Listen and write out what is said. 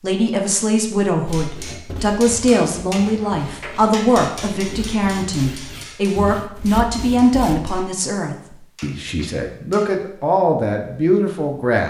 Lady Eversley's Widowhood, Douglas Dale's Lonely Life are the work of Victor Carrington, a work not to be undone upon this earth. She said, "Look at all that beautiful grass.